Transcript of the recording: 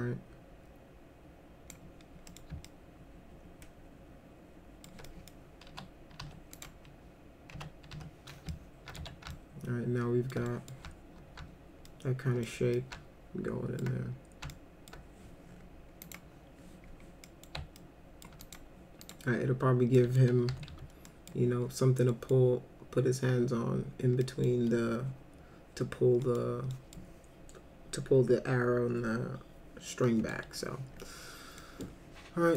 Right. All right, now we've got that kind of shape going in there. All right, it'll probably give him, you know, something to put his hands on in between to pull the arrow and the string back. So, all right.